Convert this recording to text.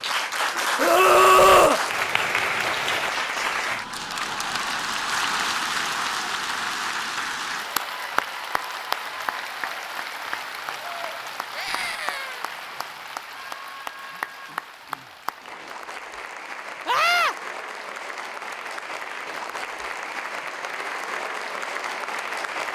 (no speech)